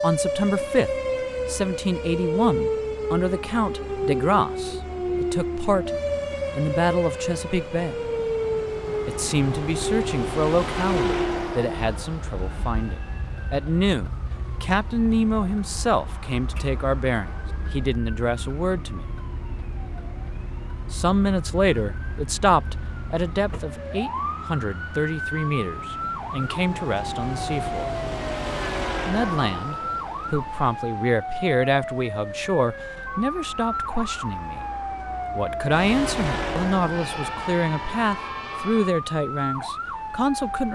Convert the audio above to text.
On September 5th, 1781, under the Count de Grasse, he took part in the Battle of Chesapeake Bay. It seemed to be searching for a locality that it had some trouble finding. At noon, Captain Nemo himself came to take our bearings. He didn't address a word to me. Some minutes later, it stopped at a depth of 833 meters and came to rest on the seafloor. Ned Land, who promptly reappeared after we hugged shore, never stopped questioning me. What could I answer him? The Nautilus was clearing a path through their tight ranks. Conseil couldn't